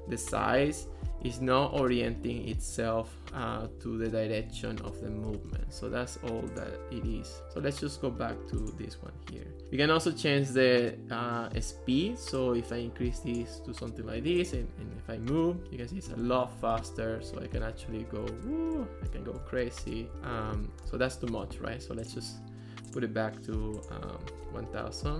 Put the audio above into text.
the size is not orienting itself to the direction of the movement. So that's all that it is. So let's just go back to this one here. You can also change the speed. So if I increase this to something like this, and if I move, you can see it's a lot faster. So I can actually go, woo, I can go crazy. So that's too much, right? So let's just put it back to 1000.